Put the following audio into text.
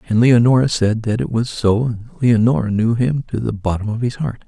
And Leonora said that it was so, and Leonora knew him to the bottom of his heart.